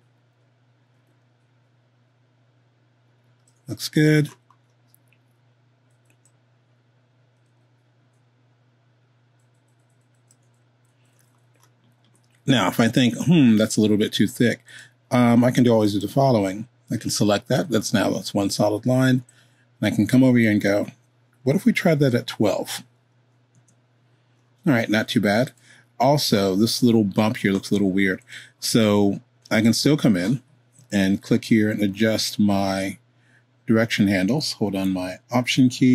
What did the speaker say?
Looks good. Now, if I think, that's a little bit too thick, I can always do the following. I can select that. That's one solid line. And I can come over here and go, what if we tried that at 12? All right, not too bad. Also, this little bump here looks a little weird. So I can still come in and click here and adjust my direction handles. Hold on my Option key.